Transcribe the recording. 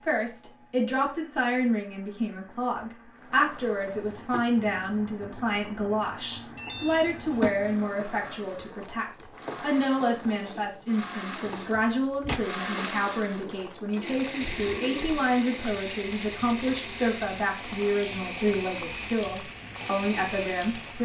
First, it dropped its iron ring and became a clog. Afterwards it was fined down into the pliant galosh, lighter to wear and more effectual to protect, a no less manifest instance of gradual improvement than Cowper indicates when he traces through 80 lines of poetry his accomplished sofa back to the original 3-legged stool. Following epigram